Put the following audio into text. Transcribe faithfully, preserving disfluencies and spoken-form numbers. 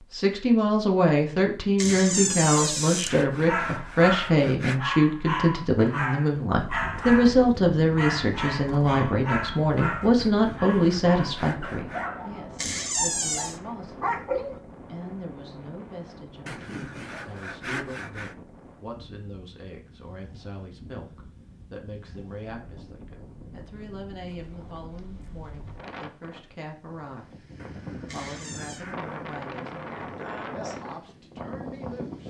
Sixty miles away, thirteen Guernsey cows munched their rick of fresh hay and chewed contentedly in the moonlight. The result of their researches in the library next morning was not wholly satisfactory. Yes, the land and there was no vestige of a tree. And we still don't know what's in those eggs or Aunt Sally's milk that makes them react as they do. At three eleven a m the following morning, the first calf arrived, followed in rapid order by his Miss Hops, turn me loose.